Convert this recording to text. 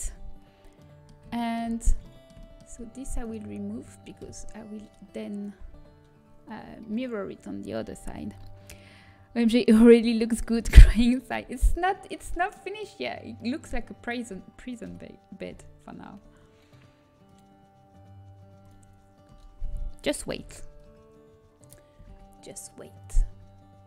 And so this I will remove because I will then mirror it on the other side. OMG, it already looks good crying inside. It's not finished yet. It looks like a prison bed for now. Just wait. Just wait.